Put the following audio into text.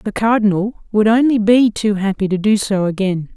The cardinal would only be too happy to do so again.